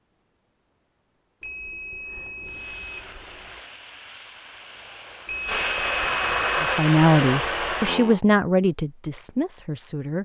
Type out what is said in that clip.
Finality, for she was not ready to dismiss her suitor,